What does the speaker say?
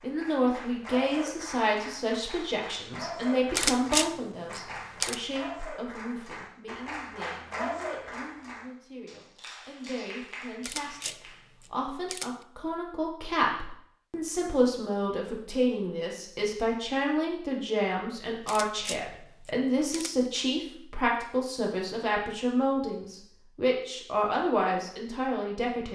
In the north, we gaze the sides of such projections, and they become bulb windows, the shape of roofing being the material and very fantastic, often a conical cap. The simplest mode of obtaining this is by channeling the jambs and arch head, and this is the chief practical service of aperture moldings, which are otherwise entirely decorative.